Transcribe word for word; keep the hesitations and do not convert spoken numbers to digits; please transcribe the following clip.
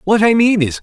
What I mean is,